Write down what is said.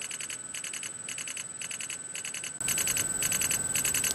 (no speech)